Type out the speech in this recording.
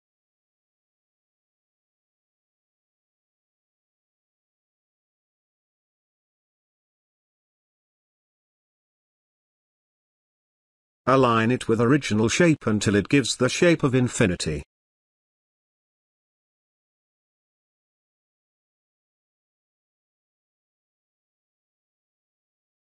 Align it with original shape until it gives the shape of infinity.